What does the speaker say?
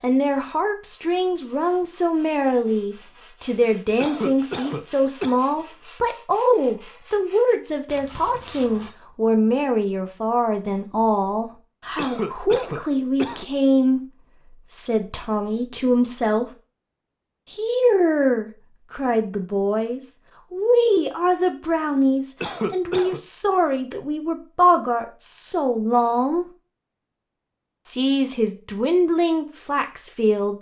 and their harp strings rung so merrily, to their dancing feet so small. But oh, the words of their talking were merrier far than all. "How quickly we came!" said Tommy to himself. "Here!" cried the boys. "We are the Brownies, and we're sorry that we were boggarts so long." "Seize his dwindling flax field!"